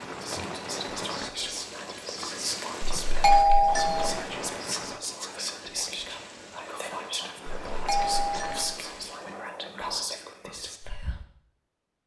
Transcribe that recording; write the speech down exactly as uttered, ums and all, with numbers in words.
(no speech)